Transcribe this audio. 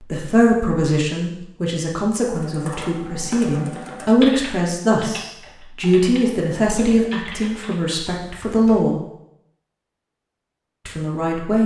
The third proposition, which is a consequence of the two preceding, I would express thus: duty is the necessity of acting from respect for the law. For the right way